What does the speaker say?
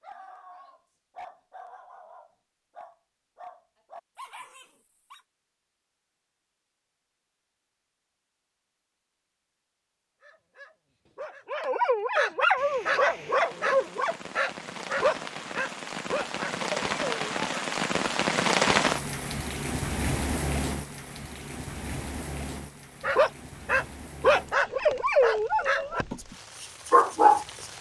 (no speech)